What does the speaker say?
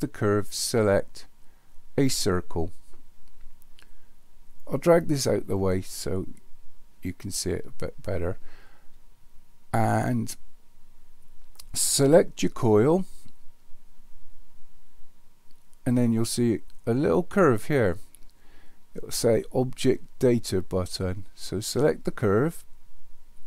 the curve, select a circle. I'll drag this out the way so you can see it a bit better, and select your coil, and then you'll see a little curve here. It will say object data button, so select the curve